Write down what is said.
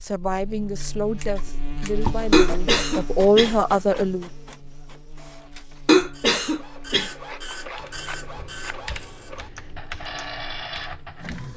surviving the slow death little by little of all her other Aloos.